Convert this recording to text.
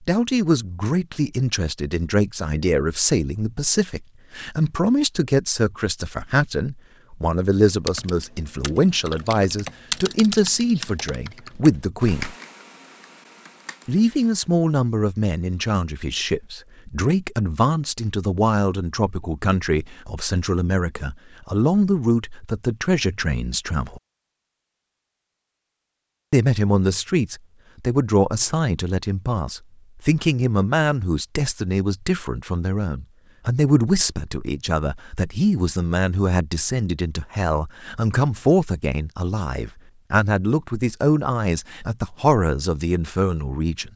Doughty was greatly interested in Drake's idea of sailing the Pacific and promised to get Sir Christopher Hatton, one of Elizabeth's most influential advisors, to intercede for Drake with the Queen. Leaving a small number of men in charge of his ships, Drake advanced into the wild and tropical country of Central America along the route that the treasure trains travel. They met him on the streets. They would draw aside to let him pass, thinking him a man whose destiny was different from their own, and they would whisper to each other that he was the man who had descended into hell and come forth again alive, and had looked with his own eyes at the horrors of the infernal region.